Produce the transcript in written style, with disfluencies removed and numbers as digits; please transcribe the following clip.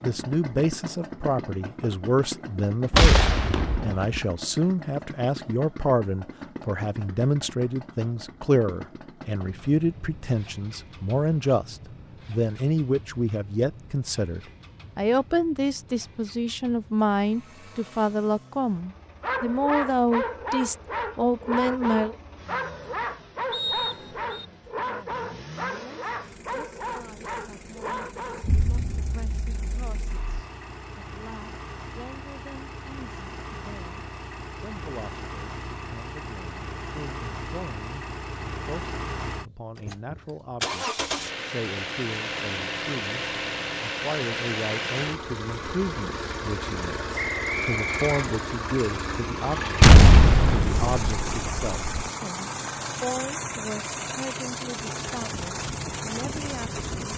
This new basis of property is worse than the first, and I shall soon have to ask your pardon for having demonstrated things clearer, and refuted pretensions more unjust than any which we have yet considered. I open this disposition of mine to Father Lacombe, the more thou didst augment my... upon a natural object, say a field or a tree, acquired a right only to the improvements which he makes, to the form which he gives to the object itself. Form was presently discovered in every action